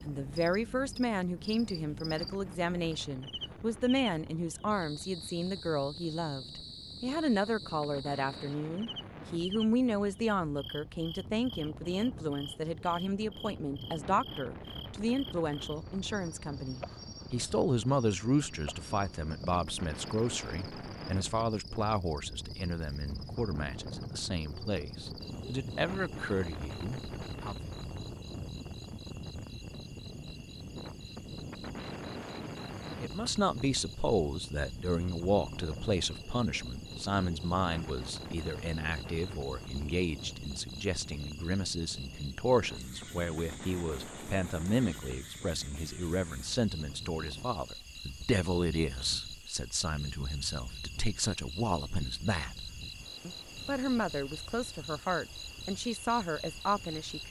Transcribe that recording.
And the very first man who came to him for medical examination was the man in whose arms he had seen the girl he loved. He had another caller that afternoon. He whom we know as the onlooker came to thank him for the influence that had got him the appointment as doctor to the influential insurance company. He stole his mother's roosters to fight them at Bob Smith's grocery, and his father's plow horses to enter them in quarter matches at the same place. Did it ever occur to you how... It must not be supposed that during the walk to the place of punishment, Simon's mind was either inactive or engaged in suggesting grimaces and contortions wherewith he was pantomimically expressing his irreverent sentiments toward his father. "The devil it is," said Simon to himself, "to take such a walloping as that." But her mother was close to her heart, and she saw her as often as she